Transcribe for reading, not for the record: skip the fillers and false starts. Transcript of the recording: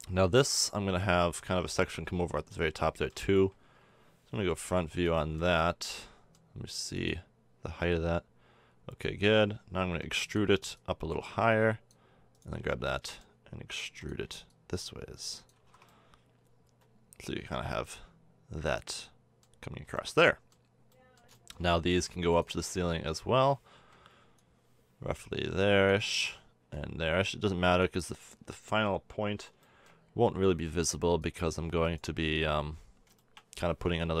Now this, I'm going to have kind of a section come over at the very top there too. So I'm going to go front view on that. Let me see the height of that. Okay, good. Now I'm going to extrude it up a little higher, and then grab that and extrude it this ways. So you kind of have that coming across there. Now these can go up to the ceiling as well, roughly there-ish and there-ish. It doesn't matter because the final point won't really be visible because I'm going to be kind of putting another